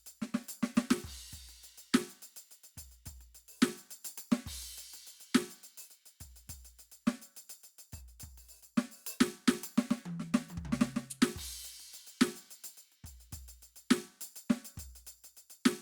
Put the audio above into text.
(no speech)